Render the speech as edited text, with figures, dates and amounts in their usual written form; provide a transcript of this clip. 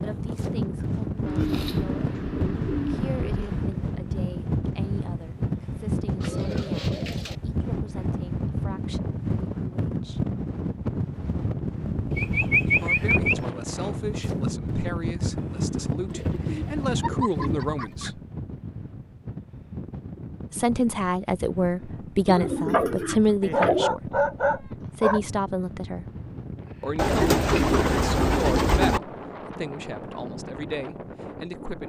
of these things here it had been a day like any other, consisting of so many hours, each representing a fraction of the weekly wage. Barbarians were less selfish, less imperious, less dissolute, and less cruel than the Romans. The sentence had, as it were, begun itself, but timidly cut it short. Sydney stopped and looked at her. Or in battle, a thing which happened almost every day, and equip it